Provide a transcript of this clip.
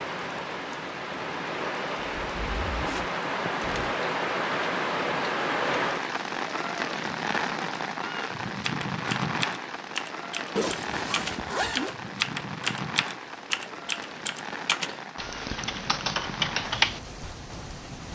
(no speech)